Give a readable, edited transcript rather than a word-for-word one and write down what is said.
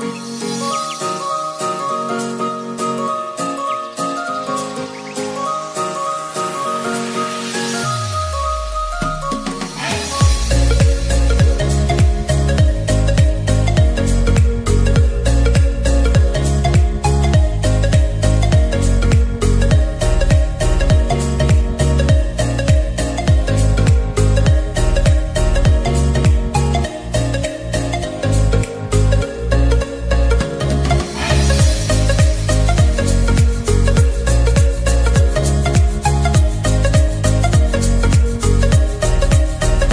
(no speech)